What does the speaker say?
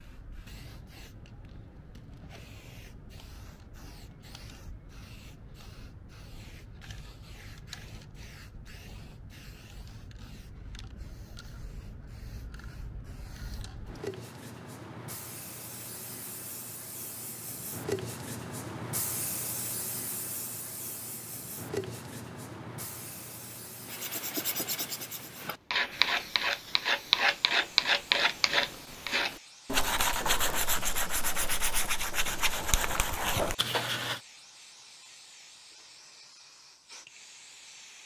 (no speech)